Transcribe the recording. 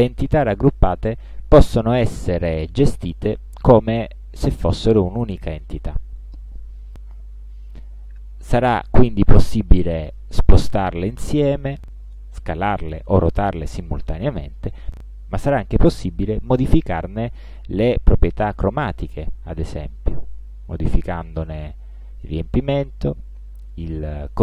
entità raggruppate possono essere gestite come se fossero un'unica entità. Sarà quindi possibile spostarle insieme, scalarle o rotarle simultaneamente, ma sarà anche possibile modificarne le proprietà cromatiche, ad esempio, modificandone il riempimento, il